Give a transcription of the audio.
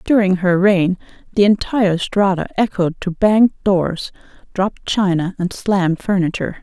During her reign, the entire strata echoed to banged doors, dropped china, and slammed furniture.